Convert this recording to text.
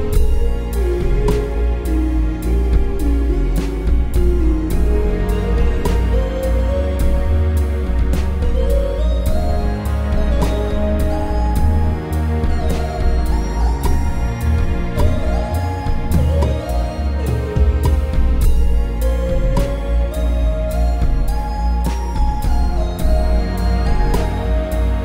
(no speech)